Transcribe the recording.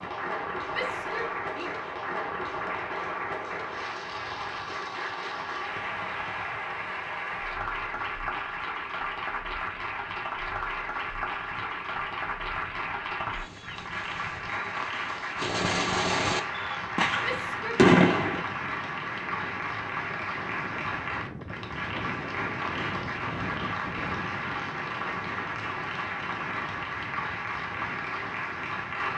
(no speech)